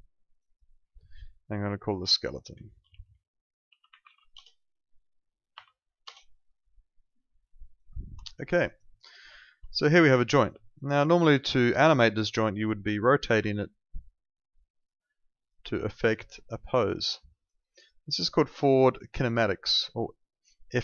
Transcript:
I'm going to call the skeleton. Okay, so here we have a joint. Now normally to animate this joint you would be rotating it to affect a pose. This is called forward kinematics, or